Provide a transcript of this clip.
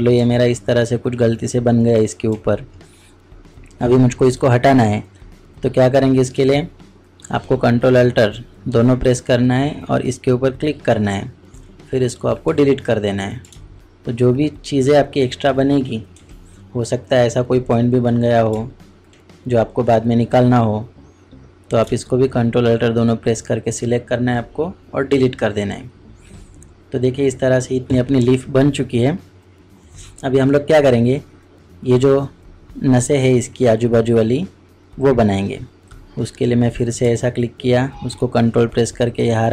लो ये मेरा इस तरह से कुछ गलती से बन गया इसके ऊपर। अभी मुझको इसको हटाना है, तो क्या करेंगे, इसके लिए आपको कंट्रोल अल्टर दोनों प्रेस करना है और इसके ऊपर क्लिक करना है, फिर इसको आपको डिलीट कर देना है। तो जो भी चीज़ें आपकी एक्स्ट्रा बनेगी, हो सकता है ऐसा कोई पॉइंट भी बन गया हो जो आपको बाद में निकालना हो, तो आप इसको भी कंट्रोल अल्टर दोनों प्रेस करके सिलेक्ट करना है आपको और डिलीट कर देना है। तो देखिए इस तरह से इतनी अपनी लीफ बन चुकी है। अभी हम लोग क्या करेंगे, ये जो नसें है इसकी आजू बाजू वाली वो बनाएंगे। उसके लिए मैं फिर से ऐसा क्लिक किया, उसको कंट्रोल प्रेस करके यहाँ